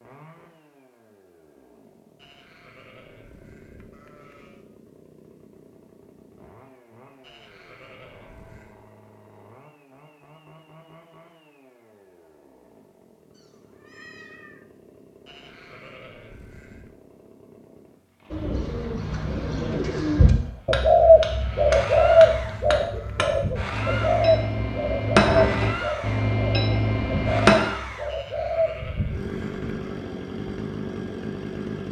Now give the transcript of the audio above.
(no speech)